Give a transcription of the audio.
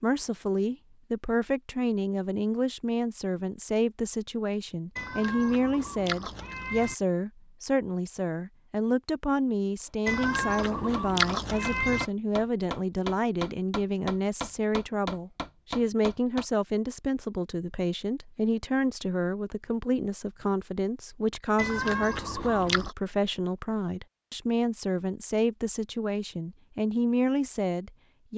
Mercifully, the perfect training of an English manservant saved the situation, and he merely said, "Yes, sir. Certainly, sir," and looked upon me standing silently by as a person who evidently delighted in giving unnecessary trouble. She is making herself indispensable to the patient, and he turns to her with a completeness of confidence which causes her heart to swell with professional pride. The manservant saved the situation, and he merely said,